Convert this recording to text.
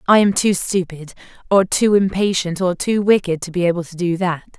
I am too stupid, or too impatient, or too wicked to be able to do that.